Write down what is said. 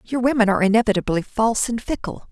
Your women are inevitably false and fickle.